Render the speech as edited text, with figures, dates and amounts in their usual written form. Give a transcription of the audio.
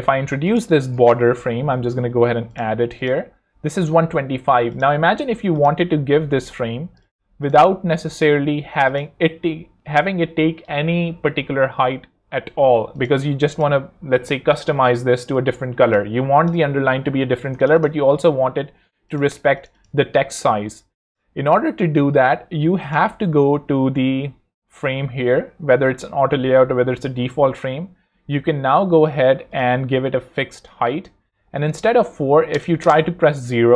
If I introduce this border frame, I'm just going to go ahead and add it here. This is 125. Now imagine if you wanted to give this frame without necessarily having it take any particular height at all, because you just want to, let's say, customize this to a different color. You want the underline to be a different color, but you also want it to respect the text size. In order to do that, you have to go to the frame here, whether it's an auto layout or whether it's a default frame. You can now go ahead and give it a fixed height. And instead of 4, if you try to press 0,